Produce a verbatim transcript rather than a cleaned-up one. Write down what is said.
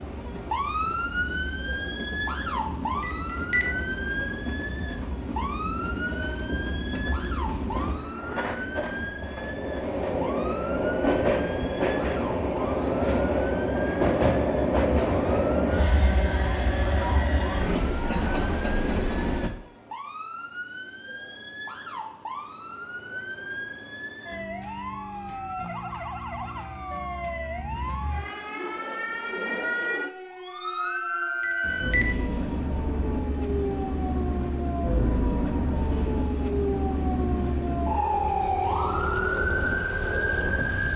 (no speech)